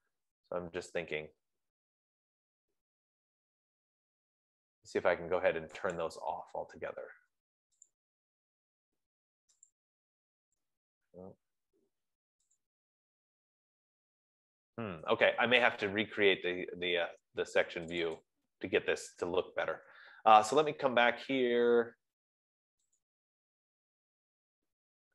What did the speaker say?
So I'm just thinking, see if I can go ahead and turn those off altogether. Okay, I may have to recreate the section view to get this to look better. So let me come back here.